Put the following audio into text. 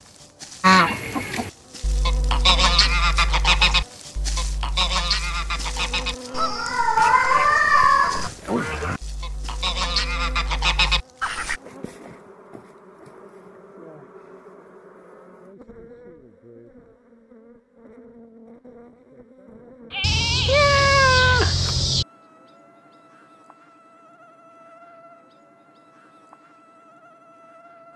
(no speech)